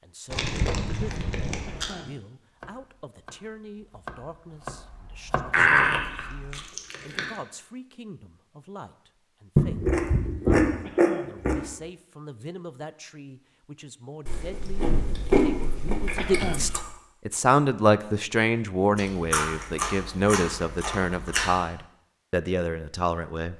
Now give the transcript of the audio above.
And so will, out of the tyranny of darkness and destruction and fear, into God's free kingdom of light and faith and love, and be safe from the venom of that tree, which is more deadly than the humans of the east. It sounded like the strange warning wave that gives notice of the turn of the tide, said the other in a tolerant way.